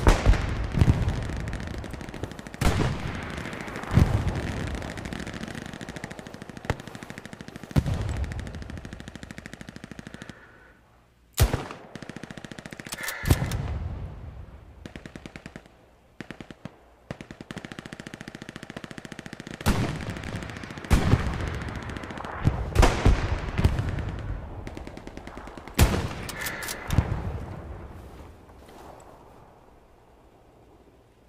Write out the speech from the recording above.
(no speech)